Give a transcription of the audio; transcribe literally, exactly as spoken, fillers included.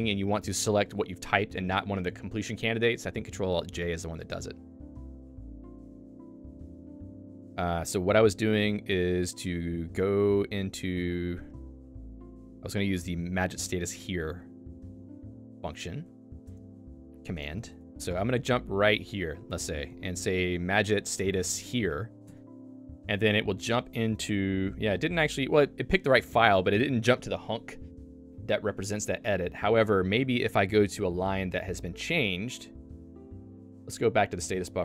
and you want to select what you've typed and not one of the completion candidates, I think Control Alt J is the one that does it. Uh, so what I was doing is to go into, I was going to use the Magic Status Here function command. So I'm going to jump right here, let's say, and say Magic Status Here. And then it will jump into, yeah, it didn't actually, well, it, it picked the right file, but it didn't jump to the hunk that represents that edit. However, maybe if I go to a line that has been changed, let's go back to the status buffer.